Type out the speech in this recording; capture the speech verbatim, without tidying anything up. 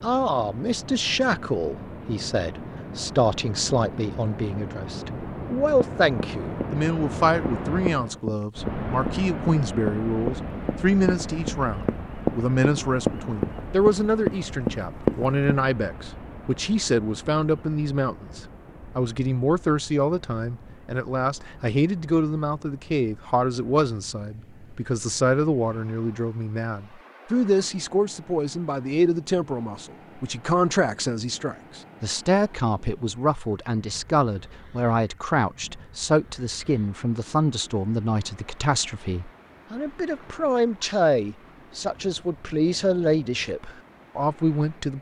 "Ah, Mister Shackle," he said, starting slightly on being addressed. "Well, thank you." The men will fight with three-ounce gloves, Marquis of Queensberry rules, three minutes to each round, with a minute's rest between. There was another Eastern chap, wanted an ibex, which he said was found up in these mountains. I was getting more thirsty all the time, and at last I hated to go to the mouth of the cave, hot as it was inside, because the sight of the water nearly drove me mad. Through this, he squirts the poison by the aid of the temporal muscle, which he contracts as he strikes. The stair carpet was ruffled and discoloured where I had crouched, soaked to the skin from the thunderstorm the night of the catastrophe. And a bit of prime tea, such as would please her ladyship. Off we went to the